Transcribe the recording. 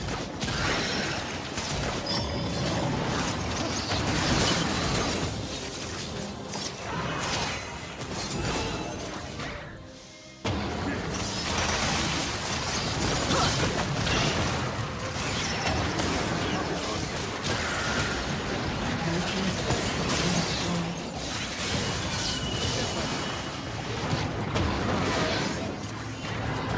(no speech)